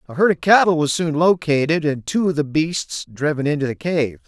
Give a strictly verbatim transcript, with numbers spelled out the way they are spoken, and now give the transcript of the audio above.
A herd of cattle was soon located and two of the beasts driven into the cave.